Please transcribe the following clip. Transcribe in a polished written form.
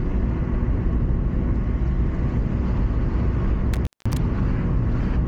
(no speech)